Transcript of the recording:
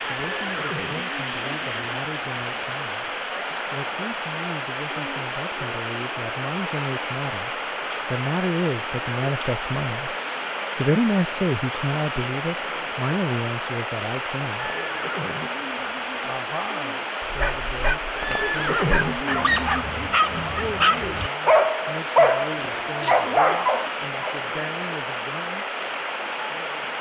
Working at a store can believe that matter generates mind. What seems to me the difference from both can believe that mind generates matter, that matter is but the manifest mind. If any man say he cannot believe it, my only answer is that I can. Aha! cried the boy, as soon as he understood. So you, man, makes you believe the stone is a door and that your bang is a gun?